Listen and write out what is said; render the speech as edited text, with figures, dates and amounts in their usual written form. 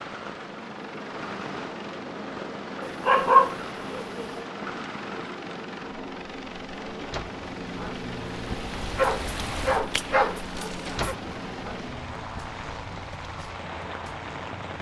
(no speech)